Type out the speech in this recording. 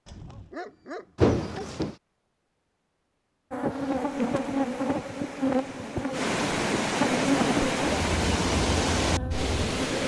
(no speech)